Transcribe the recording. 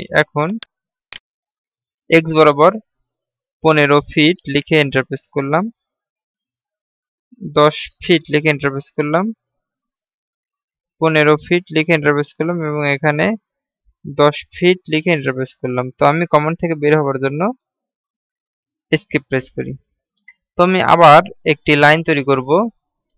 এখন x বরাবর 15 fit লিখে এন্টার প্রেস করলাম, 10 ফিট লিখে এন্টার প্রেস করলাম, 15 ফিট লিখে এন্টার প্রেস করলাম এবং এখানে 10 ফিট লিখে এন্টার প্রেস করলাম। তো আমি কমান্ড থেকে বের হওয়ার জন্য এস্কেপ প্রেস করি। তো আমি আবার একটি লাইন তৈরি করব